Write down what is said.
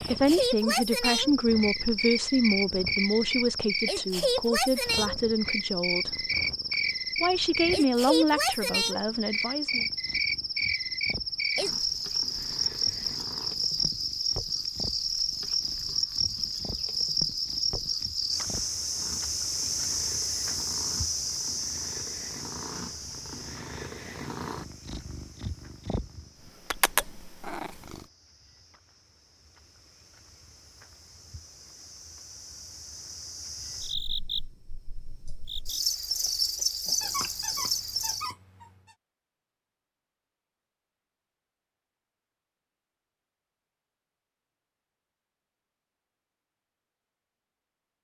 If anything, her depression grew more perversely morbid the more she was catered to, courted, flattered and cajoled. Why, she gave me a long lecture about love and advised me.